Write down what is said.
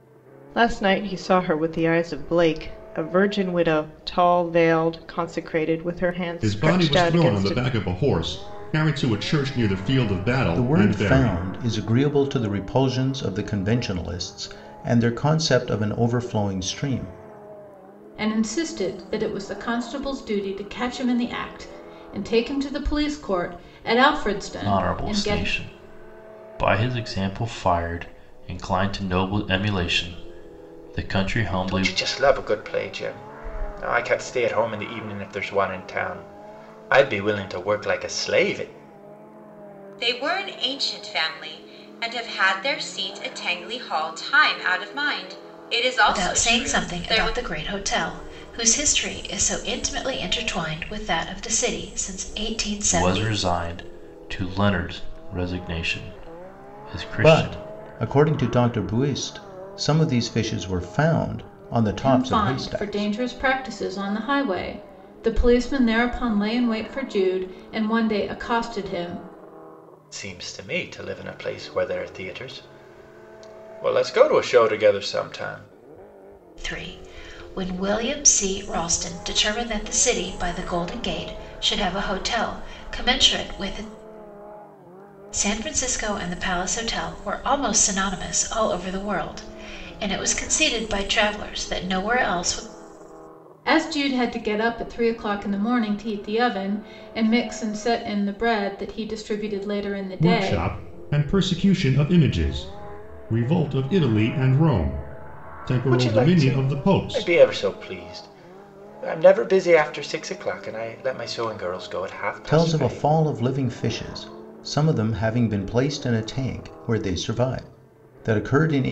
Last night he saw her with the eyes of Blake, a virgin widow, tall, veiled, consecrated, with her hands stretched out against it. His body was thrown on the back of a horse, carried to a church near the field of battle, and buried. The word found is agreeable to the repulsions of the conventionalists and their concept of an overflowing stream, and insisted that it was the constable's duty to catch him in the act and take him to the police court at Alfredston. Honorable station, by his example fired, inclined to noble emulation, the country humbly... Don't you just love a good play, Jim? I can't stay at home in the evening if there's one in town. I'd be willing to work like a slave. They were an ancient family, and have had their seat at Tangley Hall time out of mind. It is also without saying something about the great hotel, whose history is so intimately intertwined with that of the city since 1870. Was resigned to Leonard's resignation. His Christian. But, according to Dr. Buist, some of these fishes were found on the tops of haystacks. For dangerous practices on the highway. The policeman thereupon lay in wait for Jude, and one day accosted him. Seems to me to live in a place where there are theaters. Well, let's go to a show together sometime. 3. When William C. Ralston determined that the city by the Golden Gate should have a hotel commensurate with it. San Francisco and the Palace Hotel were almost synonymous all over the world, and it was conceded by travelers that nowhere else would. As Jude had to get up at 3 o'clock in the morning to heat the oven and mix and set in the bread that he distributed later in the day. Workshop and persecution of images. Revolt of Italy and Rome. Temporal dominion of the popes. I'd be ever so pleased. I'm never busy after 6 o'clock, and I let my sewing girls go at 5:30. Tells of a fall of living fishes, some of them having been placed in a tank where they survived, that occurred in